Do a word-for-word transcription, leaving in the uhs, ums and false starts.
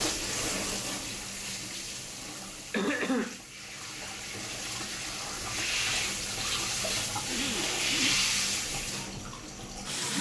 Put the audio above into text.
(no speech)